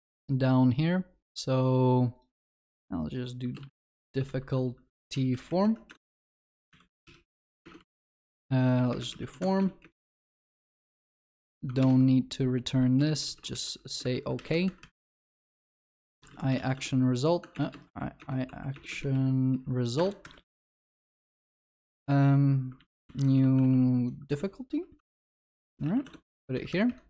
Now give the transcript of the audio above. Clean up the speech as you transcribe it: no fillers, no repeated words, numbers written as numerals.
down here. So I'll just do difficulty form. Let's do form. Don't need to return this, just say okay. I action result. I action result. New difficulty. All right, put it here.